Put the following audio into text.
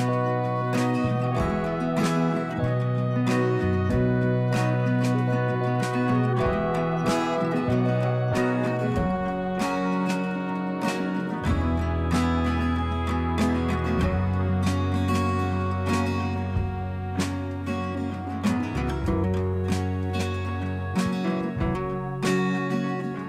(no speech)